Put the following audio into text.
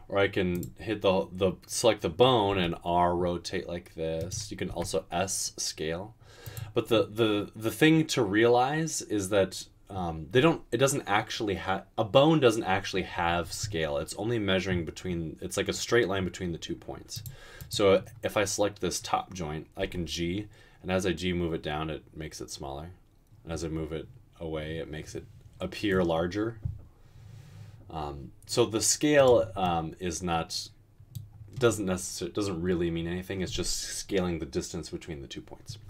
Or I can hit select the bone and R rotate like this. You can also S scale. But the thing to realize is that a bone doesn't actually have scale. It's only measuring between, it's like a straight line between the 2 points. So if I select this top joint, I can G, and as I G move it down, it makes it smaller. And as I move it away, it makes it appear larger. So the scale doesn't really mean anything. It's just scaling the distance between the 2 points.